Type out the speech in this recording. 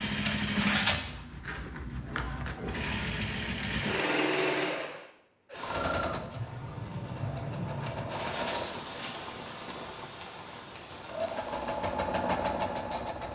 (no speech)